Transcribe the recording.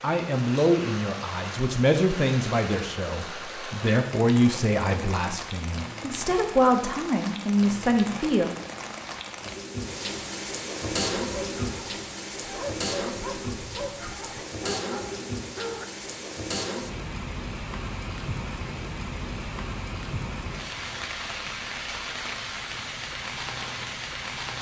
I am low in your eyes, which measure things by their show. Therefore you say I blaspheme. Instead of wild thyme in this sunny field.